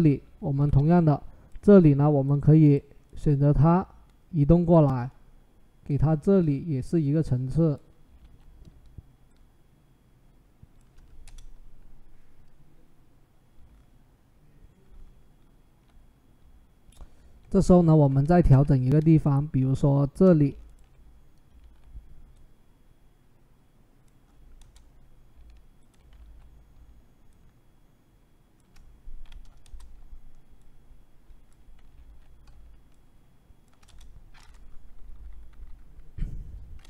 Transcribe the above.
里我们同样的，这里呢我们可以选择它移动过来，给它这里也是一个层次。这时候呢，我们再调整一个地方，比如说这里，